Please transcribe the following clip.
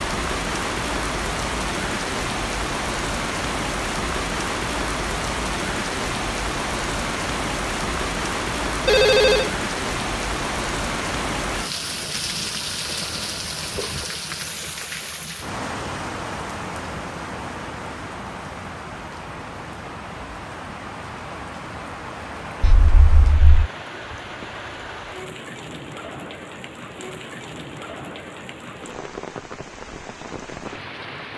(no speech)